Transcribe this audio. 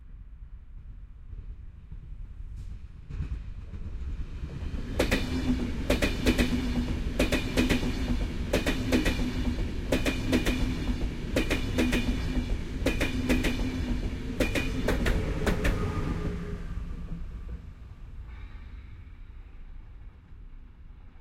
(no speech)